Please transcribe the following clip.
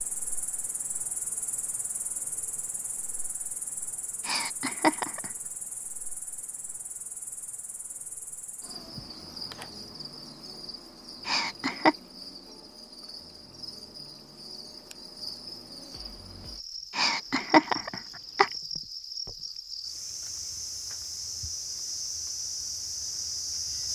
(no speech)